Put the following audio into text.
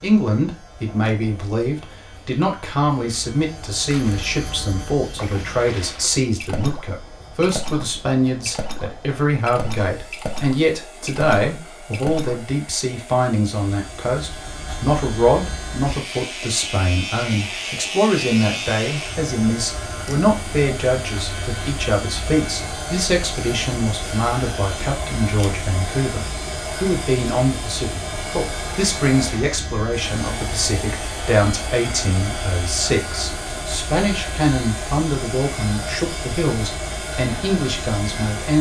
England, it may be believed, did not calmly submit to seeing the ships and forts of her traders seized at Nootka. First were the Spaniards at every harbour gate, and yet today, of all their deep sea findings on that coast, not a rod, not a foot does Spain own. Explorers in that day, as in this, were not fair judges of each other's feats. This expedition was commanded by Captain George Vancouver, who had been on the Pacific before. This brings the exploration of the Pacific down to 1806. Spanish cannon thundered a welcome, shook the hills, and English guns made